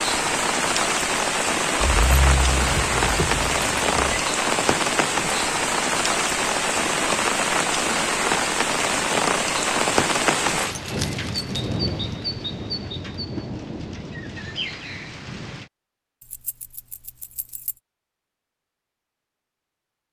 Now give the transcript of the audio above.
(no speech)